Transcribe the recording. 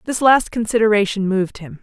This last consideration moved him.